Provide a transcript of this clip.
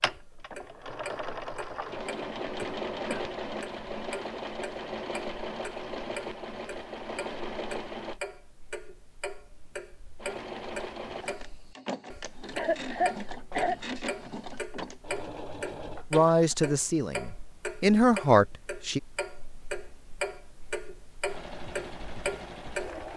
Rise to the ceiling. In her heart, she